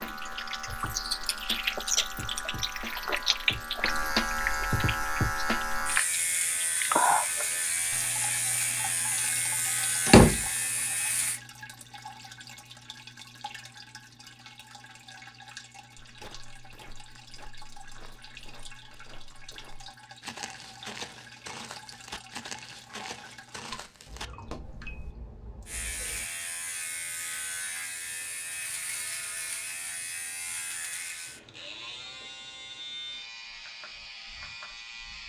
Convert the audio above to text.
(no speech)